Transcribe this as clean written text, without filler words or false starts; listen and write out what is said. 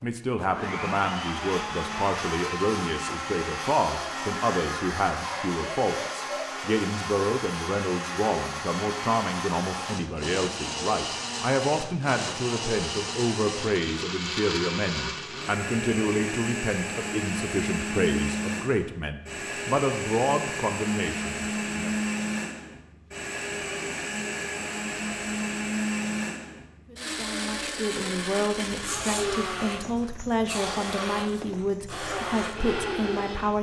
may still happen that the man whose work was partially erroneous is greater far than others who had fewer faults. Gainsborough and Reynolds Rawlins are more charming than almost anybody else's right. I have often had to repent of overpraise of inferior men, and continually to repent of insufficient praise of great men, but of broad condemnation. In the world and extracted untold pleasure from the money he would have put in my power